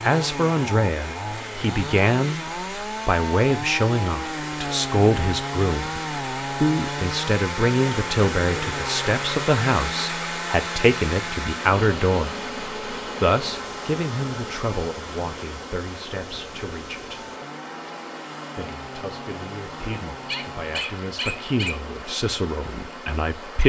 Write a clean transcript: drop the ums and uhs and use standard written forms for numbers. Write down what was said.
As for Andrea, he began, by way of showing off, to scold his groom, who, instead of bringing the tilbury to the steps of the house, had taken it to the outer door, thus giving him the trouble of walking 30 steps to reach it. In Tuscany or Piedmont, by acting as Facchino or Cicero, and I pity